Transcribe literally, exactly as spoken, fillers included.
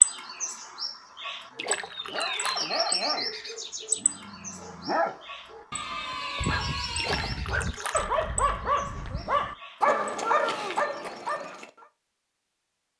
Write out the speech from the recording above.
(no speech)